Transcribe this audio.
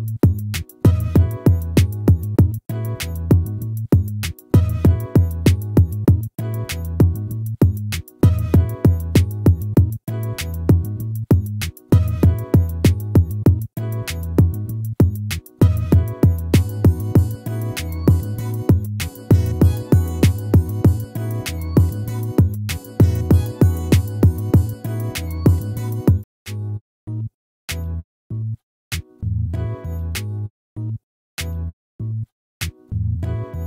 (no speech)